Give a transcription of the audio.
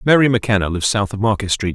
Mary McKenna lives south of Market Street.